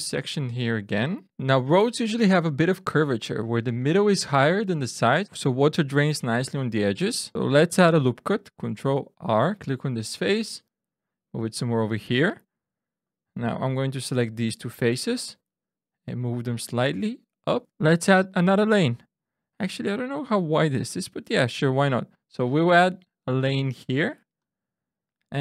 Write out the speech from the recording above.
section here again. Now roads usually have a bit of curvature where the middle is higher than the side, so water drains nicely on the edges. So let's add a loop cut. Control R, click on this face, move it somewhere over here. Now I'm going to select these two faces and move them slightly up. Let's add another lane. Actually, I don't know how wide this is, but yeah, sure, why not? So we'll add a lane here.